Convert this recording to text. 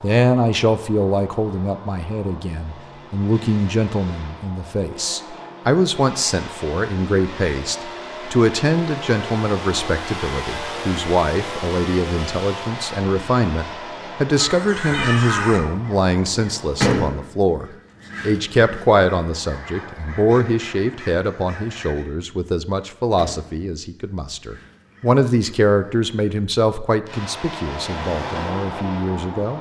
Then I shall feel like holding up my head again and looking gentlemen in the face. I was once sent for in great haste to attend a gentleman of respectability, whose wife, a lady of intelligence and refinement, had discovered him in his room lying senseless upon the floor. H. kept quiet on the subject and bore his shaved head upon his shoulders with as much philosophy as he could muster. One of these characters made himself quite conspicuous in Baltimore a few years ago